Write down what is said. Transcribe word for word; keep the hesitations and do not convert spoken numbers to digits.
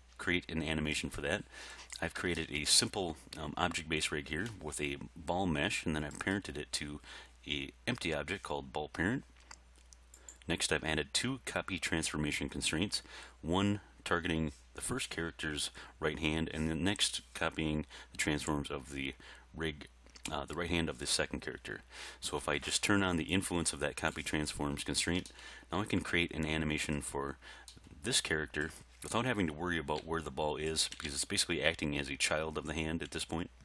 create an animation for that. I've created a simple um, object-based rig here with a ball mesh, and then I've parented it to a empty object called ball parent. Next, I've added two copy transformation constraints, one targeting the first character's right hand, and the next copying the transforms of the rig, uh, the right hand of the second character. So if I just turn on the influence of that copy transforms constraint, now I can create an animation for this character without having to worry about where the ball is, because it's basically acting as a child of the hand at this point.